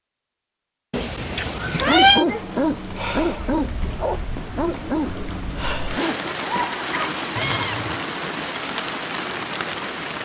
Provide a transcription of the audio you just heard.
(no speech)